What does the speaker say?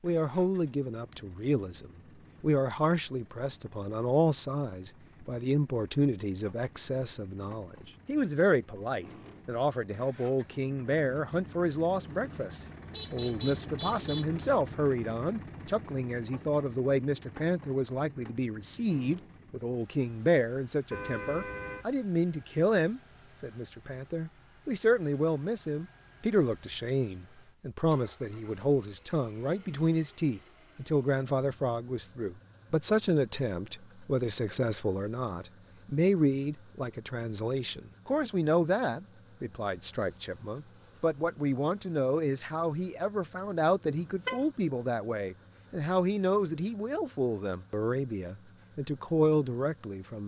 We are wholly given up to realism. We are harshly pressed upon on all sides by the importunities of excess of knowledge." He was very polite, and offered to help Old King Bear hunt for his lost breakfast. Old Mr. Possum himself hurried on, chuckling as he thought of the way Mr. Panther was likely to be received with Old King Bear in such a temper. "I didn't mean to kill him," said Mr. Panther. "We certainly will miss him." Peter looked ashamed, and promised that he would hold his tongue right between his teeth until Grandfather Frog was through. But such an attempt, whether successful or not, may read like a translation. "Of course we know that," replied Striped Chipmunk. "But what we want to know is how he ever found out that he could fool people that way, and how he knows that he will fool them." Arabia, and to coil directly from